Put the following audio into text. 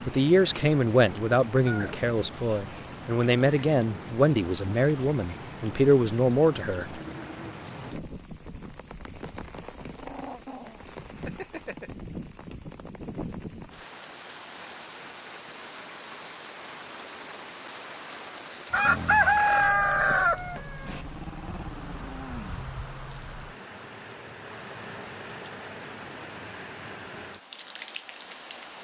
But the years came and went without bringing the careless boy, and when they met again, Wendy was a married woman, and Peter was no more to her.